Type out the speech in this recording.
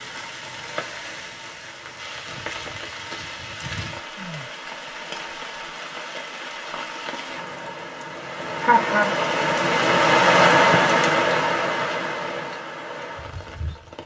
Haha.